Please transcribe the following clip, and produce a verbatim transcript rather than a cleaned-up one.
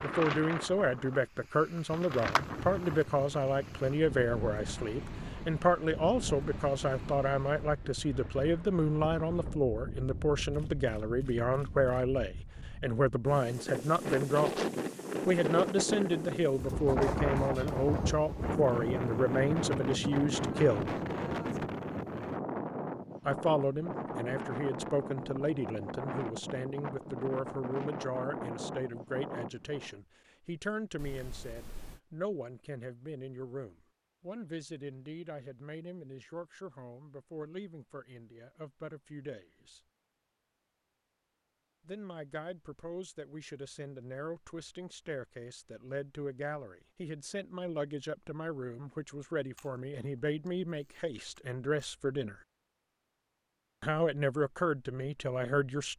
Before doing so, I drew back the curtains on the rug, partly because I like plenty of air where I sleep, and partly also because I thought I might like to see the play of the moonlight on the floor in the portion of the gallery beyond where I lay, and where the blinds had not been drawn. We had not descended the hill before we came on an old chalk quarry and the remains of a disused kiln. I followed him, and after he had spoken to Lady Linton, who was standing with the door of her room ajar in a state of great agitation, he turned to me and said, "No one can have been in your room." One visit indeed I had made him in his Yorkshire home before leaving for India of but a few days. Then my guide proposed that we should ascend a narrow twisting staircase that led to a gallery. He had sent my luggage up to my room, which was ready for me, and he bade me make haste and dress for dinner. How it never occurred to me till I heard your story.